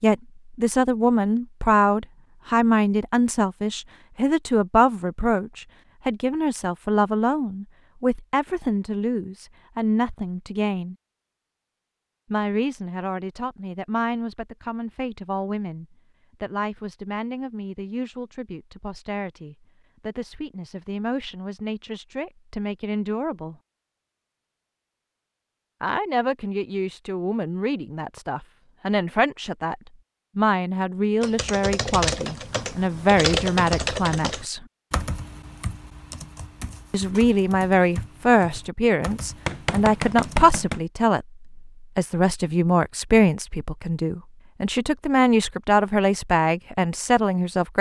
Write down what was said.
Yet this other woman, proud, high-minded, unselfish, hitherto above reproach, had given herself for love alone, with everything to lose and nothing to gain. My reason had already taught me that mine was but the common fate of all women, that life was demanding of me the usual tribute to posterity, that the sweetness of the emotion was nature's trick to make it endurable. "I never can get used to a woman reading that stuff, and in French at that." Mine had real literary quality and a very dramatic climax. It was really my very first appearance, and I could not possibly tell it, as the rest of you more experienced people can do. And she took the manuscript out of her lace bag, and settling herself